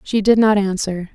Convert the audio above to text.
She did not answer.